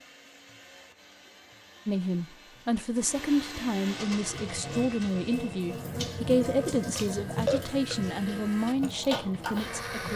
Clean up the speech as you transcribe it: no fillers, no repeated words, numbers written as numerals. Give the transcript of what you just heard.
him, and for the second time in this extraordinary interview, he gave evidences of agitation and of a mind shaken from its equilibrium.